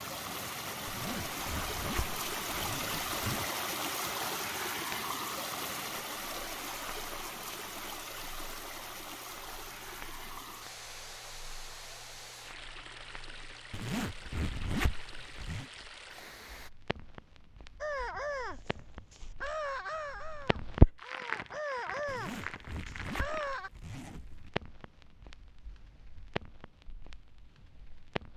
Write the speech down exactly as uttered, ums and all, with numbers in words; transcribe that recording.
(no speech)